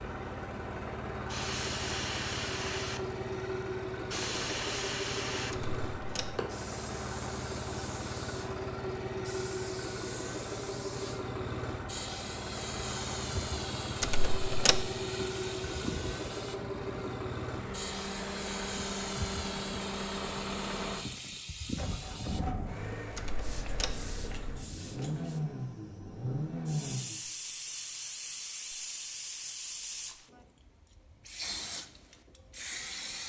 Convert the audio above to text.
(no speech)